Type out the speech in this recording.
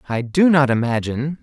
I do not imagine